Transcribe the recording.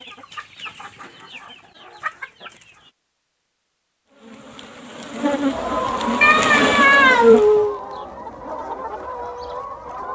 (no speech)